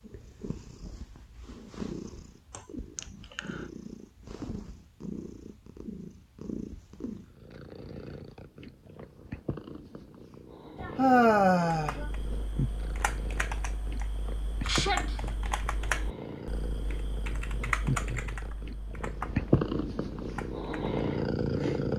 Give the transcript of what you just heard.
Shit.